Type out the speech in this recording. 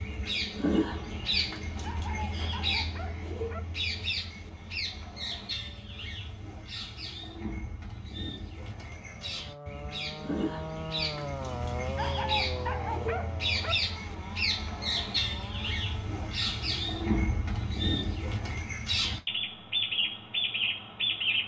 (no speech)